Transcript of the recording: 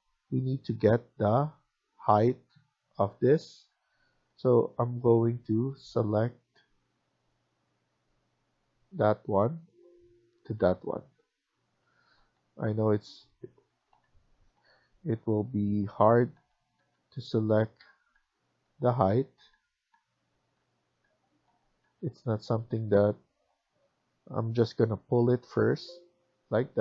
we need to get the height of this. So I'm going to select that one to that one. I know it will be hard to select the height. It's not something that I'm just gonna pull it first like that.